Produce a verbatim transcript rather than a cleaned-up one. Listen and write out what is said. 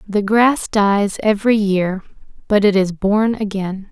The grass dies every year, but it is born again.